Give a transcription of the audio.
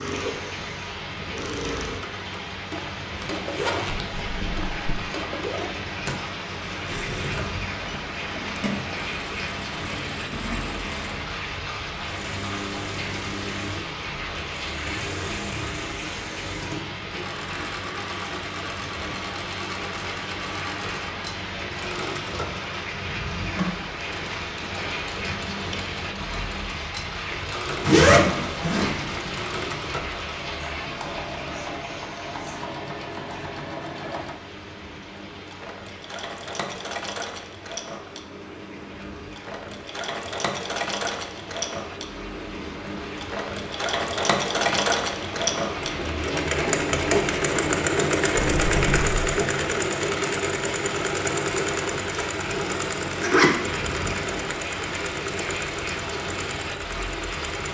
(no speech)